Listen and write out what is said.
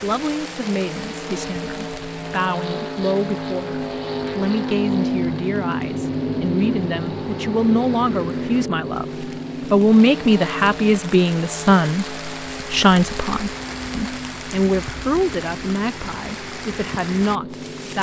Loveliest of maidens," he stammered, bowing low before her, "let me gaze into your dear eyes, and read in them that you will no longer refuse my love, but will make me the happiest being the sun shines upon, and would have hurled it at the magpie if it had not